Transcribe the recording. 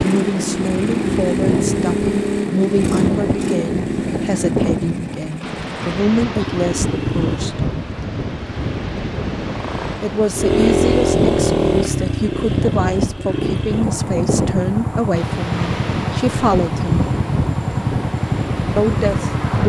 moving slowly forward, stopping, moving onward again, hesitating again. The woman at last paused. It was the easiest excuse that he could devise for keeping his face turned away from her. She followed him. "Oh, death